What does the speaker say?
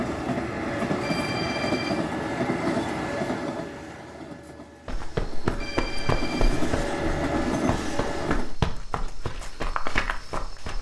(no speech)